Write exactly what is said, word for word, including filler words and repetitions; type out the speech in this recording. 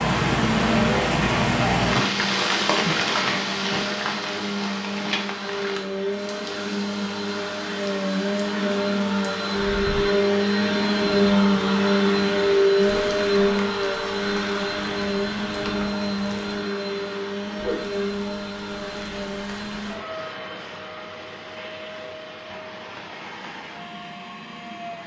(no speech)